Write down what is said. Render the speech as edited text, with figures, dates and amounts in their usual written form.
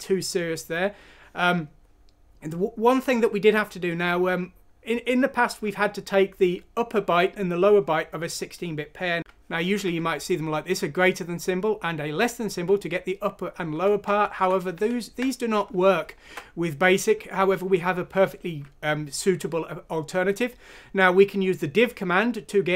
too serious there. And one thing that we did have to do now, in the past we've had to take the upper byte and the lower byte of a 16-bit pair. Now usually you might see them like this, a greater than symbol and a less than symbol to get the upper and lower part. However, these do not work with BASIC. However, we have a perfectly suitable alternative. Now we can use the div command to get